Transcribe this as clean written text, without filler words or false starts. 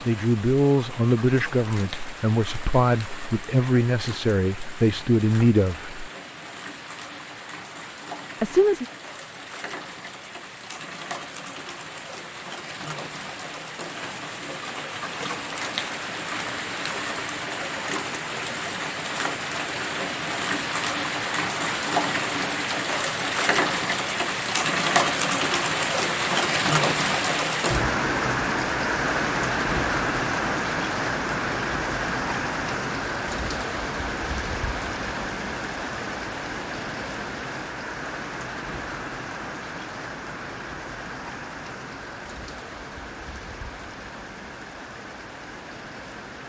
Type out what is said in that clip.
They drew bills on the British government and were supplied with every necessary they stood in need of. As soon as